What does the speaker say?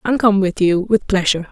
I'll come with you with pleasure.